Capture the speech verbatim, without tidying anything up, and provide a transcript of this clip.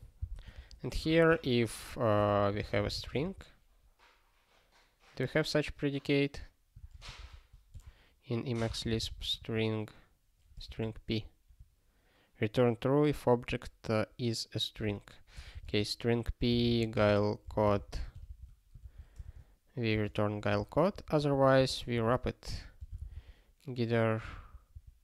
And here, if uh, we have a string, do we have such predicate in Emacs Lisp string string p? Return true if object uh, is a string. Okay, string p guile code. We return guile code. Otherwise, we wrap it. Gitter